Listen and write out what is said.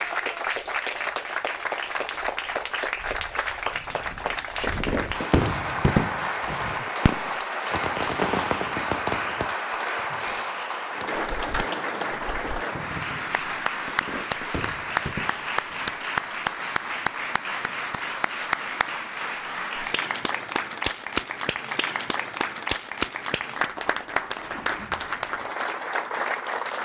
(no speech)